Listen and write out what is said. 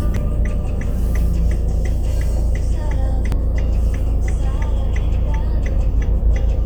(no speech)